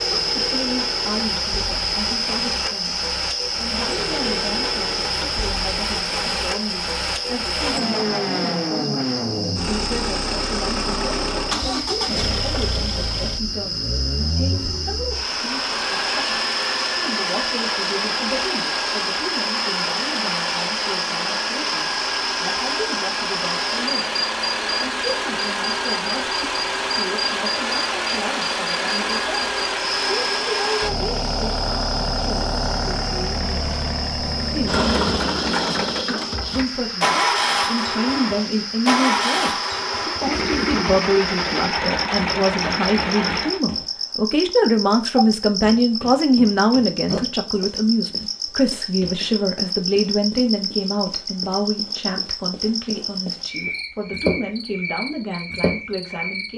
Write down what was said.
Them in any way bright. Constantly bubbled with laughter and was in a high-grade humor, occasional remarks from his companion causing him now and again to chuckle with amusement. Chris gave a shiver as the blade went in and came out, and Bowie champed contentedly on his cheek, for the two men came down the gangplank to examine